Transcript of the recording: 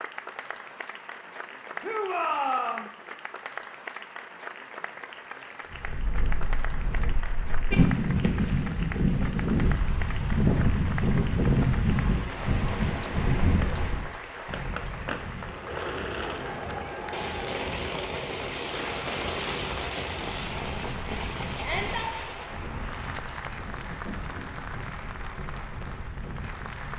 (no speech)